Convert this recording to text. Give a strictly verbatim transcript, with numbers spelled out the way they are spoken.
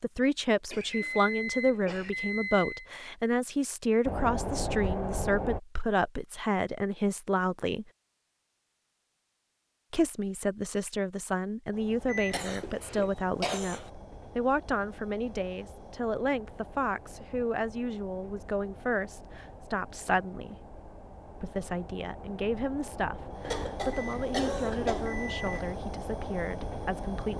The three chips which he flung into the river became a boat, and as he steered across the stream, the serpent put up its head and hissed loudly. "Kiss me," said the sister of the sun, and the youth obeyed her, but still without looking up. They walked on for many days, till at length the fox, who, as usual, was going first, stopped suddenly with this idea, and gave him the stuff, but the moment he had thrown it over his shoulder, he disappeared as completely